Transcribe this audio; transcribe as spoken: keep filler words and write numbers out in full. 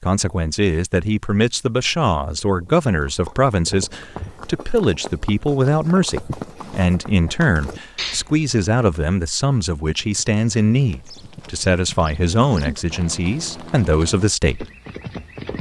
Consequence is that he permits the bashars, or governors of provinces, to pillage the people without mercy, and in turn squeezes out of them the sums of which he stands in need, to satisfy his own exigencies and those of the state.